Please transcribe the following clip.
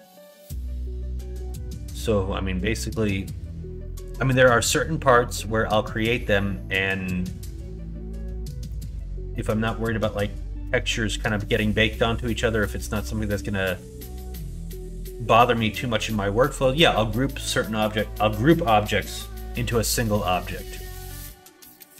So, I mean, basically, I mean, there are certain parts where I'll create them, and if I'm not worried about like textures kind of getting baked onto each other, if it's not something that's gonna bother me too much in my workflow, yeah, I'll group objects into a single object.